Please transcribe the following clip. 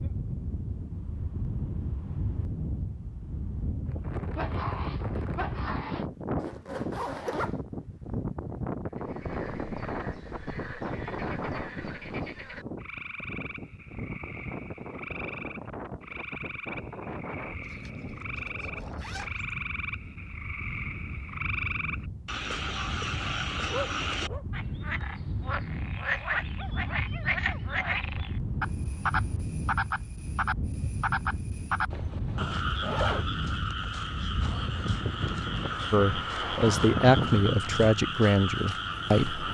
As the acme of tragic grandeur.